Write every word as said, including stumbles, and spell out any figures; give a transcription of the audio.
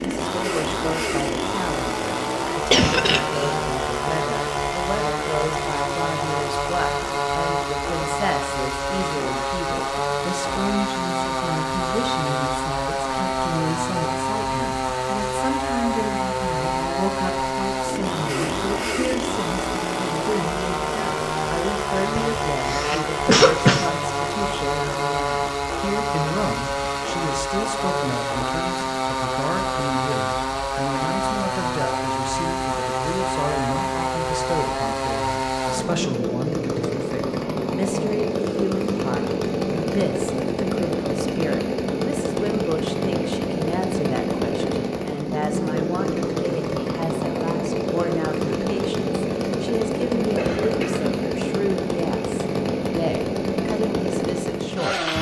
Distinguished both by the talent, the weather flows by Vladimir's blood, and the princess is easily heated. The strong chances and position besides kept him in some excitement, and at some time during the night I woke up quite suddenly to a clear sense that I had been waked up. I was firmly again through the first constitution of the land. Here in Rome, she is still spoken of in terms of the guard being ruined, and the announcement of her death was received with a degree of sorrow not often bestowed upon Flora, especially one because of her faith. Mystery of the human heart, abyss of the critical spirit. Missus Wimbush thinks she can answer that question, and as my want of dignity has at last worn out her patience, she has given me a glimpse of her shrewd guess. Today, cutting his visit short,